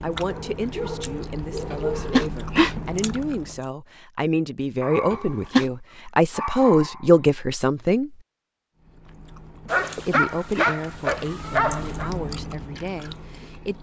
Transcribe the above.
I want to interest you in this fellow's favor, and in doing so, I mean to be very open with you. I suppose you'll give her something? In the open air for 8 or 9 hours every day, it